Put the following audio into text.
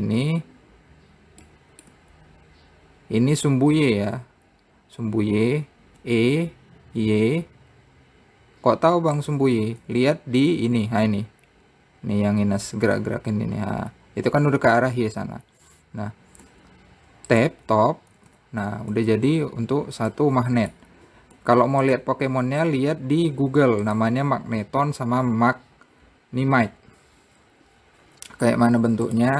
Ini sumbu Y ya. Sumbu Y, E, Y. Kok tahu Bang sumbu Y? Lihat di ini. Nah ini. Nih yang Ines gerak-gerakin ini. Nah, itu kan udah ke arah Y sana. Nah, tab, top. Nah, udah jadi untuk satu magnet. Kalau mau lihat Pokemonnya, lihat di Google. Namanya Magneton sama Magnemite. Kayak mana bentuknya?